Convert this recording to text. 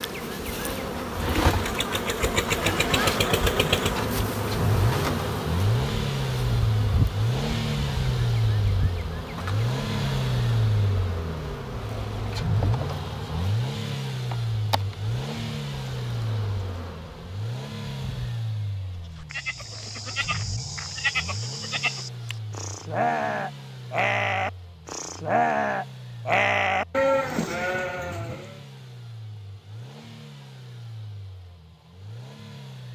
(no speech)